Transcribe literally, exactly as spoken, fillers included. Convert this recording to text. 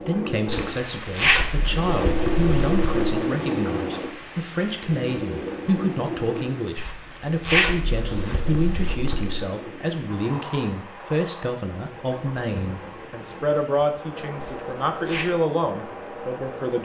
Then came successively a child whom a young person recognised, a French Canadian who could not talk English, and a portly gentleman who introduced himself as William King, first Governor of Maine, and spread abroad teachings which were not for Israel alone, but were for the